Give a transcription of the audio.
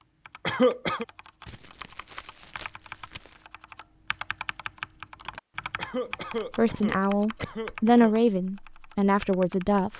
First an owl, then a raven, and afterwards a dove.